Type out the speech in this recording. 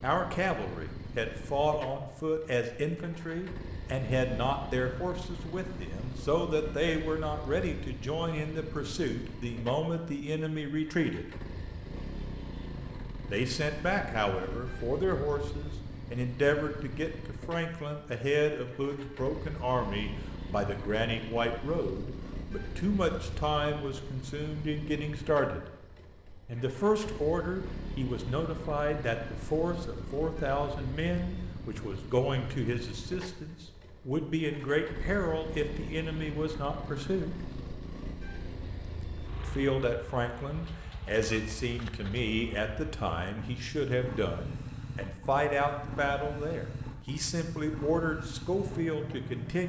Our cavalry had fought on foot as infantry, and had not their horses with them, so that they were not ready to join in the pursuit the moment the enemy retreated. They sent back, however, for their horses, and endeavored to get to Franklin ahead of Hood's broken army by the Granite White Road, but too much time was consumed in getting started. In the first order, he was notified that the force of 4,000 men, which was going to his assistance, would be in great peril if the enemy was not pursued. The field at Franklin, as it seemed to me at the time he should have done, and fight out the battle there. He simply ordered Schofield to continue